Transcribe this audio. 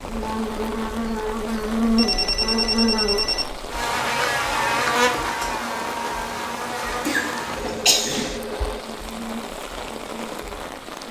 (no speech)